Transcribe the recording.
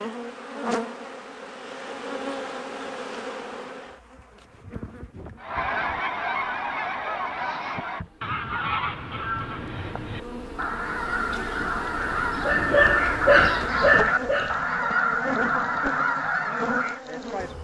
(no speech)